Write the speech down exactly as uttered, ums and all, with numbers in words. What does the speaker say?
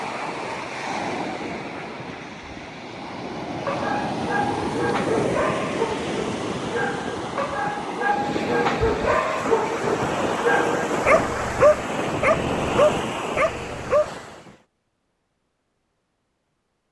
(no speech)